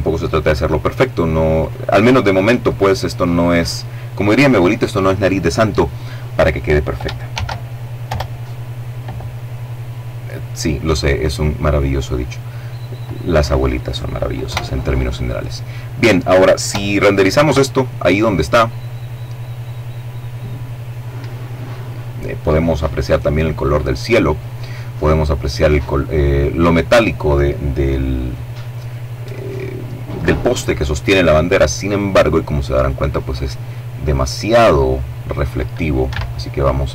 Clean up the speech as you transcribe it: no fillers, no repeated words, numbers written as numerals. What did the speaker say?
tampoco se trata de hacerlo perfecto, no, al menos de momento, pues esto no es, como diría mi abuelita, esto no es nariz de santo para que quede perfecta. Sí, lo sé, es un maravilloso dicho. Las abuelitas son maravillosas en términos generales. Bien, ahora si renderizamos esto ahí donde está, podemos apreciar también el color del cielo, podemos apreciar lo metálico del poste que sostiene la bandera. Sin embargo, y como se darán cuenta, pues es demasiado reflectivo, así que vamos